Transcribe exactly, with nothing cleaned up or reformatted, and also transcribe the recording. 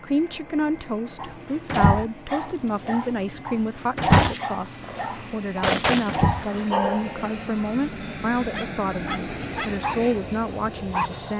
creamed chicken on toast, fruit salad, toasted muffins, and ice cream with hot chocolate sauce," ordered Allison after studying the menu card for a moment. She smiled at the thought of them, but her soul was not watching them just then.